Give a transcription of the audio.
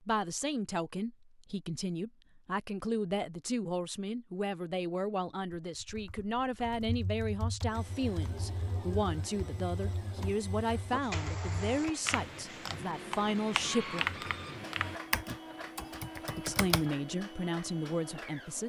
By the same token, he continued, I conclude that the two horsemen, whoever they were while under this tree, could not have had any very hostile feelings, one to the other. Here's what I found at the very site of that final shipwreck, exclaimed the Major, pronouncing the words with emphasis.